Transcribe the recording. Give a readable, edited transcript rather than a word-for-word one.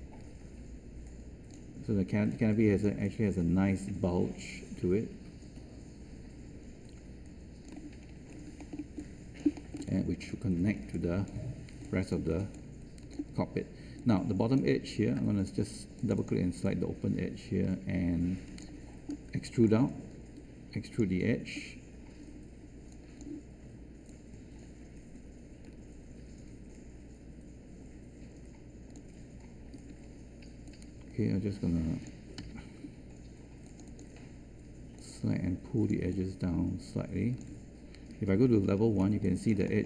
So the canopy actually has a nice bulge to it, and which should connect to the rest of the cockpit. Now the bottom edge here, I'm going to just double click and select the open edge here and extrude out, extrude the edge. Okay, I'm just going to select and pull the edges down slightly. If I go to level 1, you can see the edge